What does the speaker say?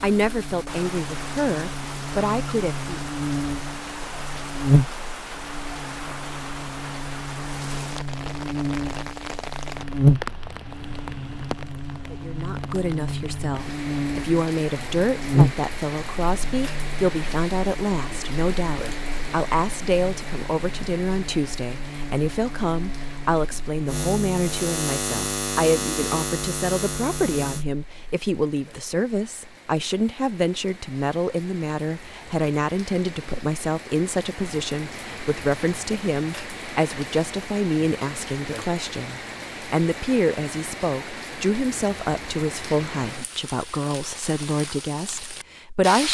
I never felt angry with her, but I could have... But you're not good enough yourself. If you are made of dirt, like that fellow Crosby, you'll be found out at last, no doubt. I'll ask Dale to come over to dinner on Tuesday, and if he'll come, I'll explain the whole matter to him myself. I have even offered to settle the property on him if he will leave the service. I shouldn't have ventured to meddle in the matter had I not intended to put myself in such a position with reference to him as would justify me in asking the question. And the peer, as he spoke, drew himself up to his full height. "About girls," said Lord De Guest, "but I